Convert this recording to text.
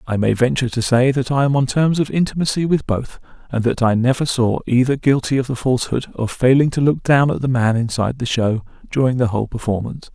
I may venture to say that I am on terms of intimacy with both, and that I never saw either guilty of the falsehood of failing to look down at the man inside the show during the whole performance.